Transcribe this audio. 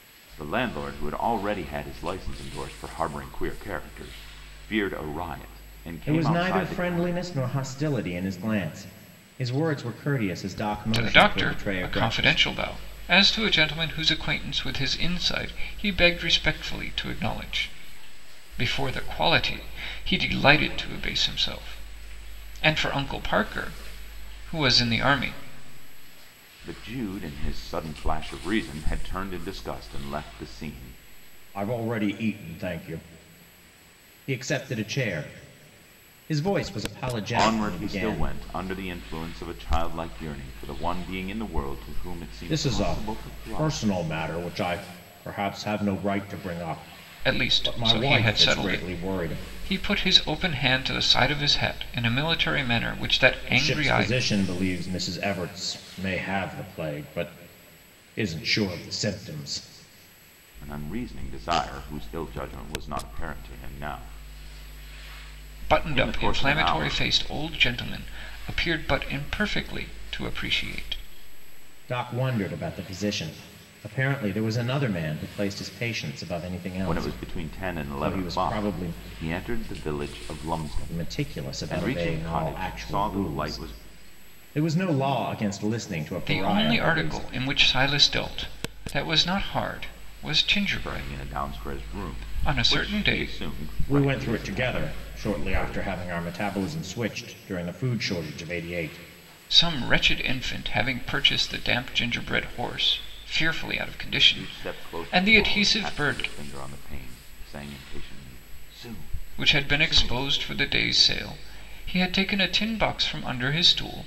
The landlord, who had already had his license endorsed for harboring queer characters, feared a riot and came outside. There was neither friendliness nor hostility in his glance. His words were courteous as Doc motioned to the doctor, a confidential bow. As to a gentleman whose acquaintance with his inside he begged respectfully to acknowledge. Before the quality he delighted to abase himself. And for Uncle Parker, who was in the army. But Jude, in his sudden flash of reason, had turned in disgust and left the scene. I've already eaten, thank you. He accepted a chair. His voice was apologetic. Onward he still went, under the influence of a childlike yearning for the one being in the world to whom it seemed possible to fly. This is a personal matter which I perhaps have no right to bring up. At least, but my wife had settled it. Worried. He put his open hand to the side of his hat in a military manner which that angry-eyed... The ship's physician believes Mrs. Everts may have the plague, but isn't sure of the symptoms. An unreasoning desire whose ill judgment was not apparent to him now. Buttoned-up, inflammatory-faced old gentleman appeared but imperfectly to appreciate. Doc wondered about the physician. Apparently, there was another man who placed his patients above anything else. When it was between 10 and 11 o'clock, he entered the village of Lumsden, meticulous about obeying all actual rules. There was no law against listening to a pariah. The only article in which Silas dealt that was not hard was gingerbread in a downstairs room. On a certain day, we went through it together, shortly after having our metabolism switched during the food shortage of '88. Some wretched infant having purchased the damp gingerbread horse, fearfully out of condition, and the adhesive bird which had been exposed for the day's sale, he had taken a tin box from under his stool